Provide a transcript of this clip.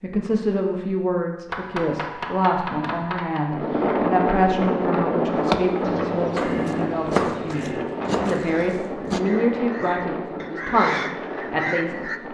It consisted of a few words, a kiss, the last one, on her hand, and that passionate murmur which had escaped from his holster and melted her feet. Is it married? The near teeth grunted. It was tart, at least.